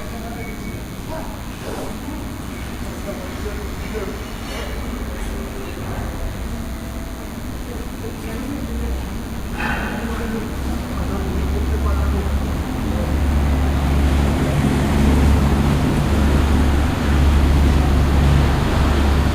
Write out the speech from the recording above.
(no speech)